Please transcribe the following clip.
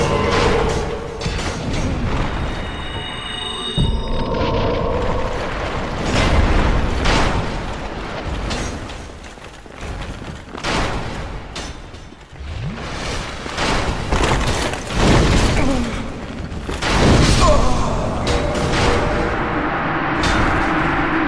(no speech)